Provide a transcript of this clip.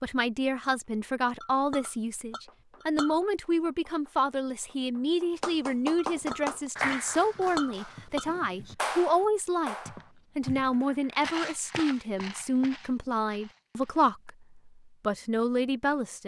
But my dear husband forgot all this usage, and the moment we were become fatherless, he immediately renewed his addresses to me so warmly that I, who always liked, and now more than ever esteemed him, soon complied. 12 o'clock, but no Lady Bellaston.